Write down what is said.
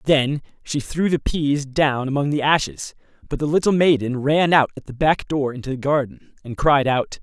Then she threw the peas down among the ashes, but the little maiden ran out at the back door into the garden, and cried out,